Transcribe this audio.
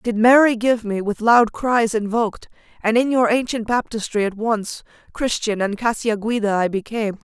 did Mary give me, with loud cries invoked, and in your ancient baptistry at once Christian and Cassia Guida I became.